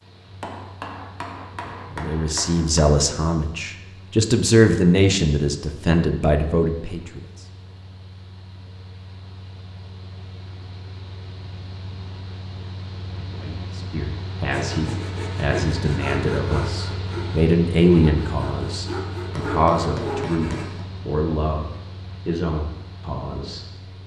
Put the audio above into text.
They receive zealous homage. Just observe the nation that is defended by devoted patriots. Spirit, as is demanded of us, made an alien cause, the cause of truth or love, his own cause.